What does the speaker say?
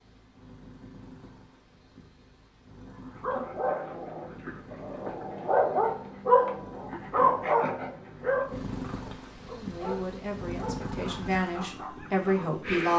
Only would every expectation vanish, every hope be lost.